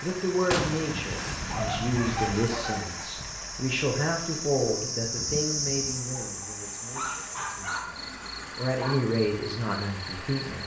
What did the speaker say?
If the word nature is used in this sense, we shall have to hold that the thing may be known when its nature is known, or at any rate is not known completely.